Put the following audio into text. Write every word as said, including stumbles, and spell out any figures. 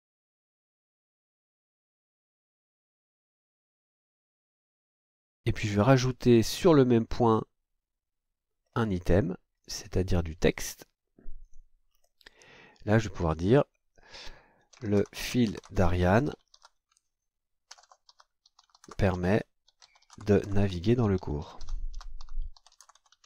Et puis je vais rajouter sur le même point un item, c'est-à-dire du texte. Là, je vais pouvoir dire le fil d'Ariane permet de naviguer dans le cours.